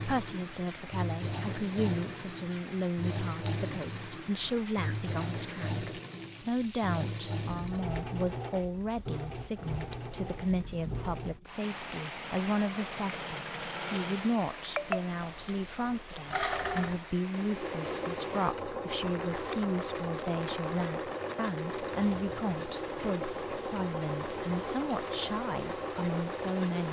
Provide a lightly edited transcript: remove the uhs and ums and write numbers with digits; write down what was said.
Percy has sailed for Calais, I presume for some lonely part of the coast, and Chauvelin is on his track. No doubt Armand was already signalled to the Committee of Public Safety as one of the suspects. He would not be allowed to leave France again, and would be ruthlessly struck if she refused to obey Chauvelin. Anne and the Vicomte, both silent and somewhat shy among so many